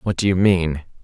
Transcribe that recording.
What do you mean?